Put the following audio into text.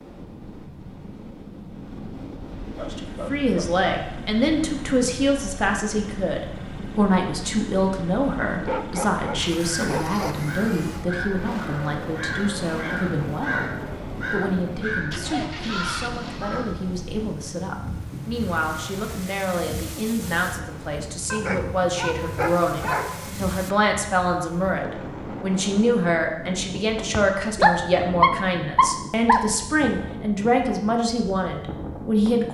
Free his leg, and then took to his heels as fast as he could. Poor Knight was too ill to know her. Besides, she was so ragged and dirty that he would not have been likely to do so had he been well. But when he had taken the seat, he was so much better that he was able to sit up. Meanwhile, she looked narrowly at the ins and outs of the place to see who it was she had heard groaning, till her glance fell on Zumurrud. When she knew her, and she began to show her customers yet more kindness, ran to the spring and drank as much as he wanted. When he had